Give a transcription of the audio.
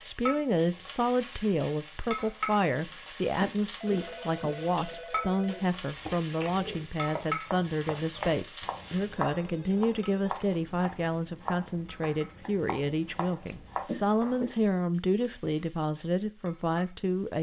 Spewing a solid tail of purple fire, the Atlas leaped like a wasp-stung heifer from the launching pads and thundered into space. Her cut and continued to give a steady 5 gallons of concentrated fury at each milking. Solomon's harem dutifully deposited from 5 to a